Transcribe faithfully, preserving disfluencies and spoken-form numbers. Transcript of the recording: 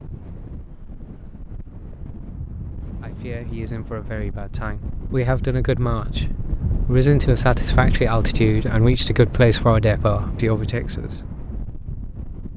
I fear he is in for a very bad time. We have done a good march, risen to a satisfactory altitude and reached a good place for our depot. He overtakes us.